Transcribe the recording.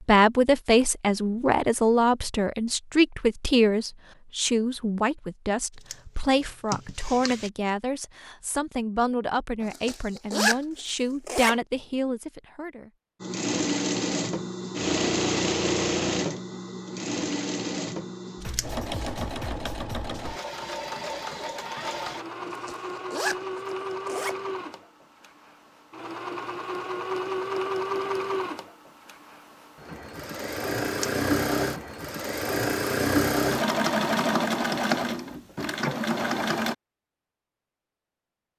Bab with a face as red as a lobster and streaked with tears, shoes white with dust, play frock torn at the gathers, something bundled up in her apron, and one shoe down at the heel as if it hurt her.